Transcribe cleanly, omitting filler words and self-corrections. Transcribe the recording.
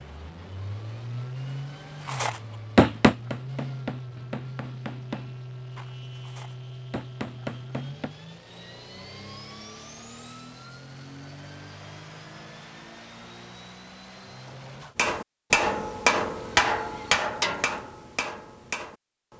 (no speech)